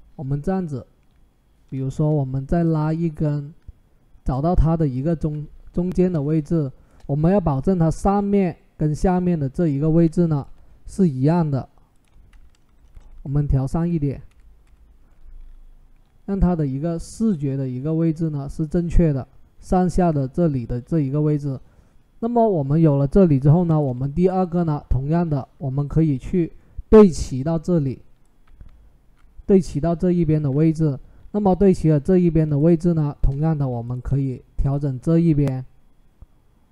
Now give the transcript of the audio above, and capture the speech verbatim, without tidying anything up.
我们这样子，比如说我们再拉一根，找到它的一个中中间的位置，我们要保证它上面跟下面的这一个位置呢是一样的。我们调上一点，让它的一个视觉的一个位置呢是正确的，上下的这里的这一个位置。那么我们有了这里之后呢，我们第二个呢，同样的，我们可以去对齐到这里，对齐到这一边的位置。那么对齐了这一边的位置呢，同样的，我们可以调整这一边，